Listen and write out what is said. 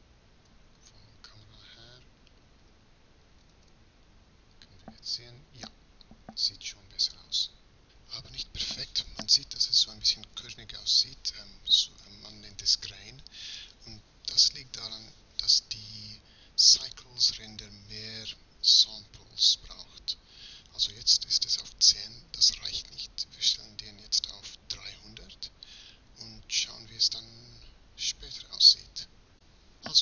Phone coming ahead. Können wir jetzt sehen? Ja, sieht schon besser aus. Aber nicht perfekt. Man sieht, dass es so ein bisschen körnig aussieht. Man nennt es Grain. Und das liegt daran, dass die Cycles-Render mehr Samples braucht. Also jetzt ist es auf 10, das reicht nicht. Wir stellen den jetzt auf 300 und schauen, wie es dann später aussieht. Also